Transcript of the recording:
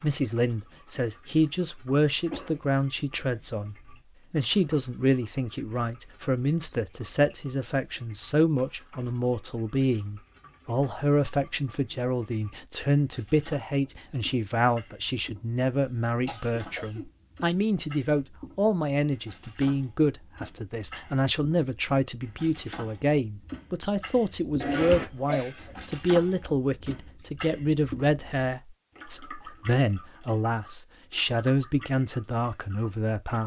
Mrs. Lynde says he just worships the ground she treads on, and she doesn't really think it right for a Minster to set his affections so much on a mortal being. All her affection for Geraldine turned to bitter hate, and she vowed that she should never marry Bertram. I mean to devote all my energies to being good after this, and I shall never try to be beautiful again. But I thought it was worth while to be a little wicked to get rid of red hair. Then, alas, shadows began to darken over their path.